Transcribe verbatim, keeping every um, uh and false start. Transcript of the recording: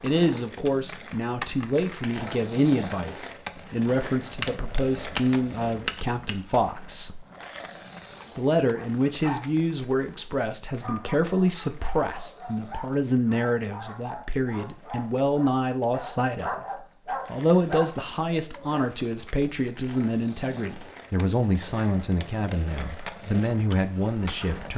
It is, of course, now too late for me to give any advice in reference to the proposed scheme of Captain Fox. The letter in which his views were expressed has been carefully suppressed in the partisan narratives of that period and well nigh lost sight of, although it does the highest honor to his patriotism and integrity. There was only silence in the cabin now. The men who had won the ship